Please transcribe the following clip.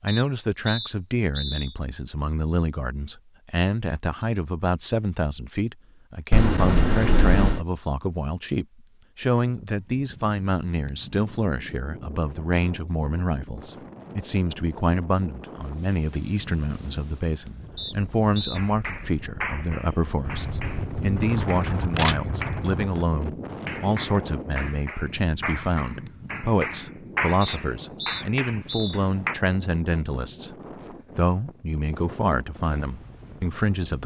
I noticed the tracks of deer in many places among the lily gardens, and at the height of about 7,000 feet, I came upon the fresh trail of a flock of wild sheep, showing that these fine mountaineers still flourish here above the range of Mormon rifles. It seems to be quite abundant on many of the eastern mountains of the basin, and forms a marked feature of their upper forests. In these Washington wilds, living alone, all sorts of men may perchance be found: poets, philosophers, and even full-blown transcendentalists, though you may go far to find them in fringes of